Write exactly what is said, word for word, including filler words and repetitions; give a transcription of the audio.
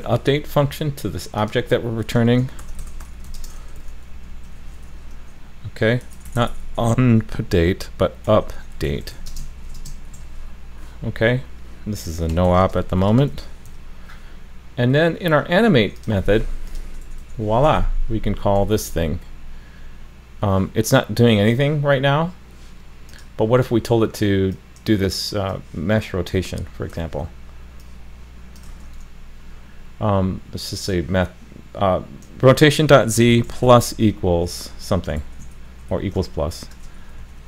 update function to this object that we're returning. Okay, not unpdate, but update. Okay, this is a no op at the moment. And then in our animate method, voila, we can call this thing. Um, it's not doing anything right now, but what if we told it to do this uh, mesh rotation, for example? Um, let's just say math, uh, rotation.z plus equals something, or equals plus.